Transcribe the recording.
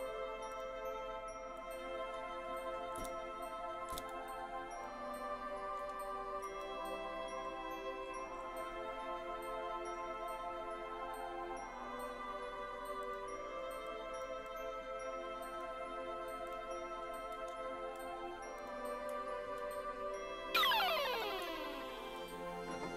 (no speech)